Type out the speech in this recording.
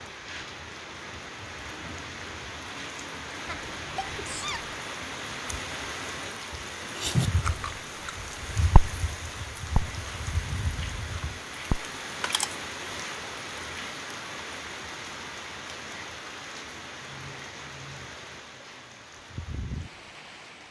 (no speech)